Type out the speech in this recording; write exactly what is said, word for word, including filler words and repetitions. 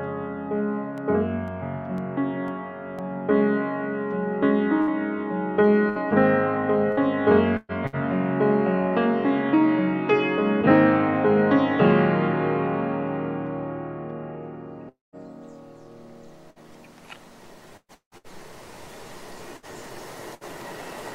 (no speech)